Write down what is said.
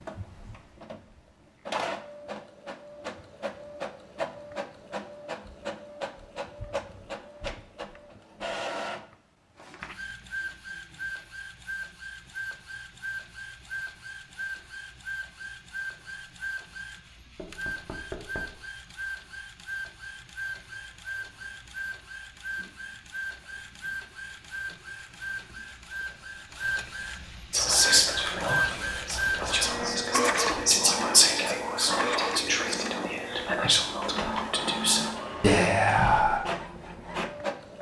I shall not allow you to do so. Yeah.